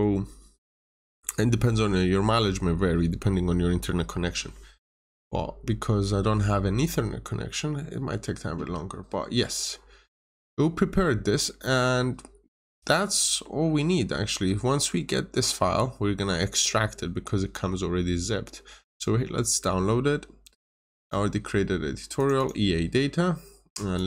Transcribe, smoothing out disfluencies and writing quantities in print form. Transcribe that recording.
and depends on your mileage may vary depending on your internet connection. Well, because I don't have an Ethernet connection, it might take time a bit longer. But yes, we'll prepare this, and that's all we need actually. Once we get this file, we're gonna extract it because it comes already zipped. So let's download it. I already created a tutorial, EA data, and